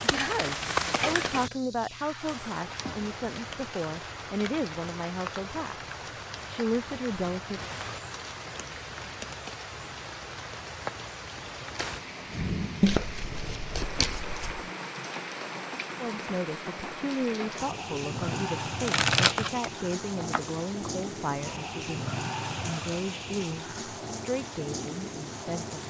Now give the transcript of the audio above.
Because I was talking about household tasks in the sentence before, and it is one of my household tasks. She lifted her delicate... Forbes noticed a peculiarly thoughtful look on Edith's face as she sat gazing into the glowing coal fire as she continued, in grayish blue, straight-gazing and steadfast.